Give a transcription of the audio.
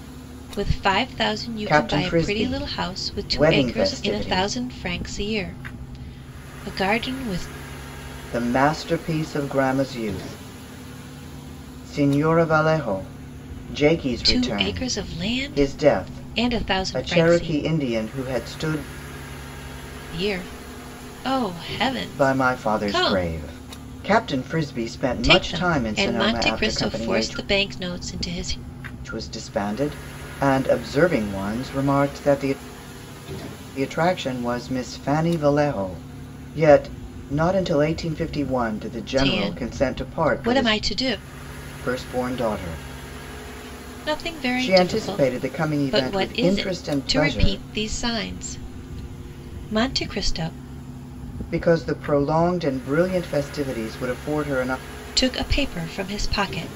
With 5,000 you Captain can buy Frisbee. A pretty little house with 2 Wedding acres and 1,000 francs a year. A garden with... The masterpiece of Grandma's youth. Signora Vallejo. Jakey's 2 return. 2 acres of land. His death. And 1,000 francs a Cherokee Indian who had stood... year. Oh, heavens. By my father's grave. Captain Frisbee spent much time in Sonoma after Monte Cristo forced the banknotes into his... which was disbanded, and observing ones remarked that the attraction was Miss Fanny Vallejo. Yet, not until 1851 did the general consent to part with his firstborn daughter. Nothing very difficult. She anticipated the coming event with interest and pleasure. To repeat these signs. Monte Cristo, because the prolonged and brilliant festivities would afford her enough, took a paper from his pocket